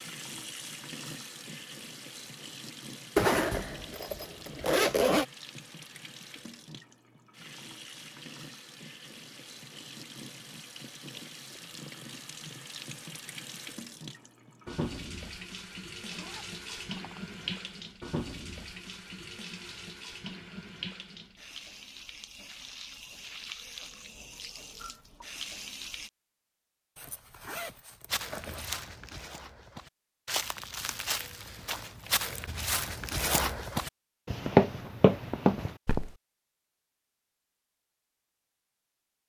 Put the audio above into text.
(no speech)